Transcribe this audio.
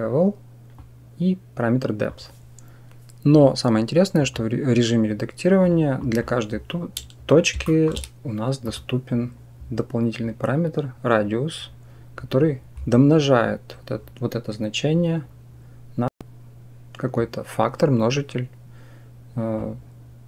level и параметр depth. Но самое интересное, что в режиме редактирования для каждой точки у нас доступен дополнительный параметр radius, который домножает вот это значение на какой-то фактор, множитель